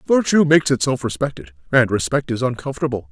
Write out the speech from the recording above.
Virtue makes itself respected, and respect is uncomfortable.